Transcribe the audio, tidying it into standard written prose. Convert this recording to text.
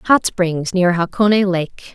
Hot springs near Hakone Lake.